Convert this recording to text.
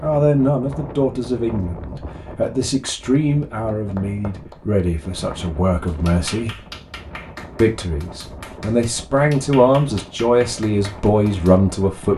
Are there none of the daughters of England at this extreme hour of need ready for such a work of mercy? Victories, and they sprang to arms as joyously as boys run to a football.